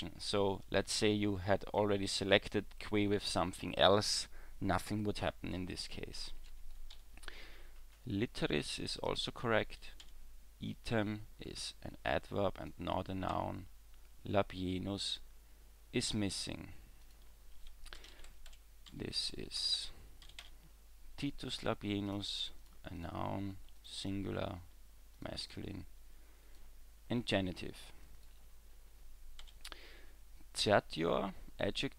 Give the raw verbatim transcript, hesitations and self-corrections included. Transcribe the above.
So let's say you had already selected que with something else, nothing would happen in this case. Literis is also correct. Item is an adverb and not a noun. Labienus is missing. This is Titus Labienus, a noun, singular, masculine, and genitive. Certior, adjective.